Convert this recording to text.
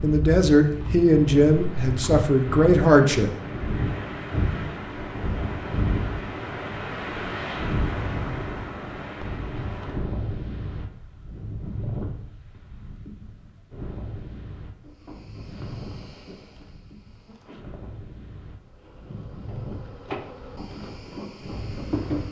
In the desert, he and Jim had suffered great hardship.